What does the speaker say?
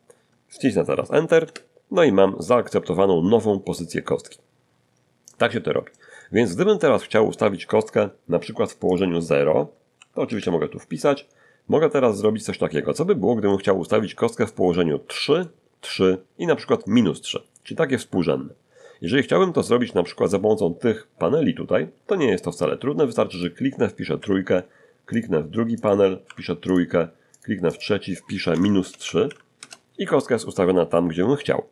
Wcisnę teraz Enter, no i mam zaakceptowaną nową pozycję kostki. Tak się to robi. Więc gdybym teraz chciał ustawić kostkę na przykład w położeniu 0, to oczywiście mogę tu wpisać. Mogę teraz zrobić coś takiego. Co by było, gdybym chciał ustawić kostkę w położeniu 3, 3 i na przykład -3, czyli takie współrzędne. Jeżeli chciałbym to zrobić na przykład za pomocą tych paneli tutaj, to nie jest to wcale trudne. Wystarczy, że kliknę, wpiszę 3, kliknę w drugi panel, wpiszę 3, kliknę w trzeci, wpiszę -3 i kostka jest ustawiona tam, gdzie bym chciał.